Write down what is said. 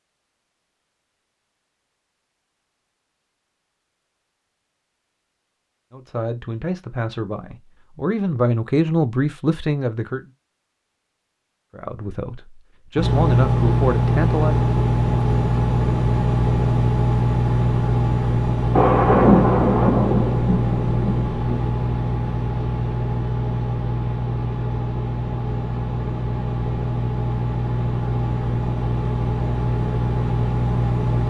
outside to entice the passerby, or even by an occasional brief lifting of the curtain. Crowd without, just long enough to afford a tantalizing.